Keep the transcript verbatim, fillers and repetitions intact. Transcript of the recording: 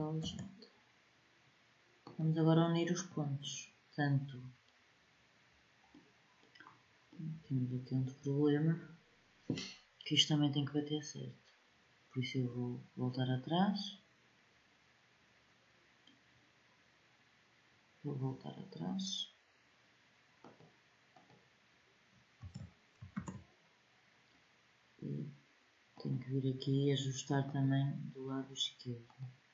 gente. Vamos agora unir os pontos. Portanto, temos aqui outro problema, que isto também tem que bater certo. Por isso eu vou voltar atrás. Vou voltar atrás. E tenho que vir aqui e ajustar também do lado esquerdo.